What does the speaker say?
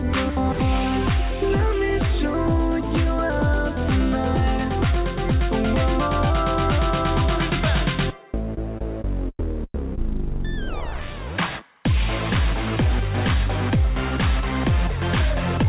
(no speech)